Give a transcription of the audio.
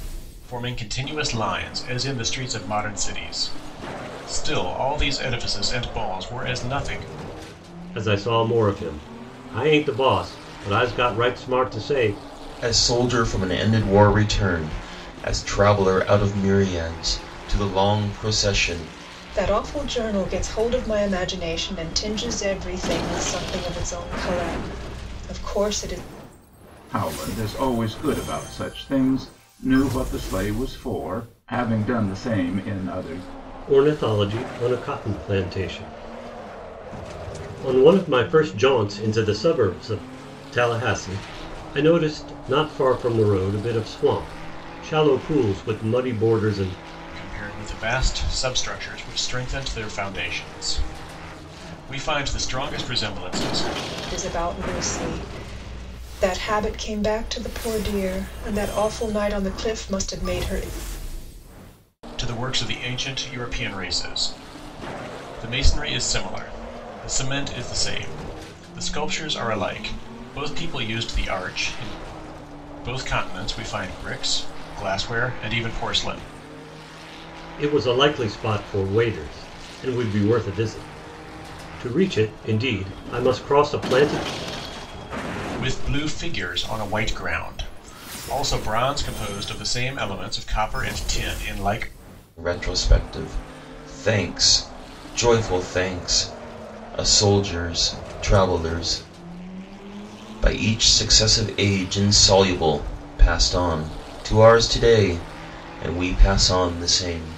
forming continuous lines as in the streets of modern cities. Still, all these edifices and balls were as nothing. As I saw more of him. I ain't the boss, but I's got right smart to say. As soldier from an ended war returned, as traveler out of myriads, to the long procession. That awful journal gets hold of my imagination and tinges everything with something of its own color. Of course it is. Howland is always good about such things, knew what the sleigh was for, having done the same in others. Ornithology on a cotton plantation. On one of my first jaunts into the suburbs of Tallahassee, I noticed, not far from the road, a bit of swamp, shallow pools with muddy borders and compared with the vast substructures which strengthened their foundations. We find the strongest resemblances is about Lucy. That habit came back to the poor dear, and that awful night on the cliff must have made her to the works of the ancient European races. The masonry is similar. The cement is the same. The sculptures are alike. Both people used the arch. In both continents we find bricks, glassware, and even porcelain. It was a likely spot for waders, and would be worth a visit. To reach it, indeed, I must cross a planted with blue figures on a white ground. Also bronze composed of the same elements of copper and tin in like retrospective. Thanks, joyful thanks, a soldiers, travelers, by each successive age insoluble, passed on, to ours today, and we pass on the same.